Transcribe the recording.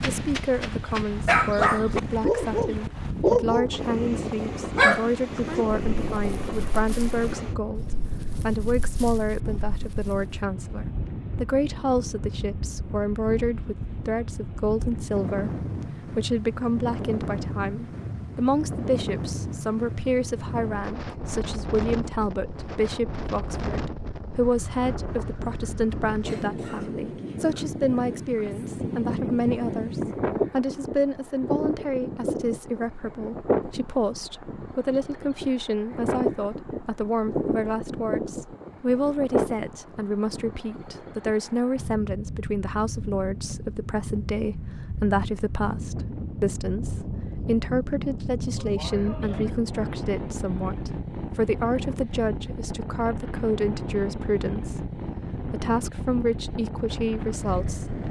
The Speaker of the Commons wore a robe of black satin, with large hanging sleeves, embroidered before and behind with Brandenburgs of gold, and a wig smaller than that of the Lord Chancellor. The great hulls of the ships were embroidered with threads of gold and silver, which had become blackened by time. Amongst the bishops, some were peers of high rank, such as William Talbot, Bishop of Oxford, who was head of the Protestant branch of that family. Such has been my experience, and that of many others, and it has been as involuntary as it is irreparable. She paused, with a little confusion, as I thought, at the warmth of her last words. We have already said, and we must repeat, that there is no resemblance between the House of Lords of the present day and that of the past. Distance interpreted legislation and reconstructed it somewhat, for the art of the judge is to carve the code into jurisprudence, a task from which equity results,